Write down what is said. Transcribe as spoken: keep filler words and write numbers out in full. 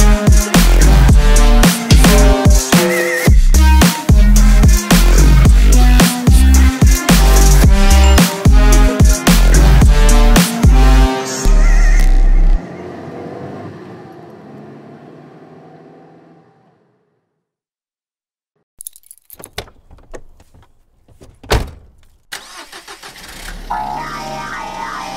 (no speech)